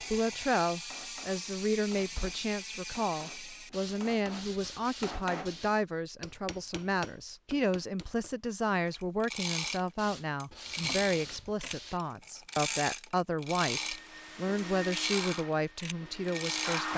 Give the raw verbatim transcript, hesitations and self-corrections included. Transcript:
Boulatruelle, as the reader may perchance recall, was a man who was occupied with divers and troublesome matters. Tito's implicit desires were working themselves out now in very explicit thoughts about that other wife, learned whether she were the wife to whom Tito was first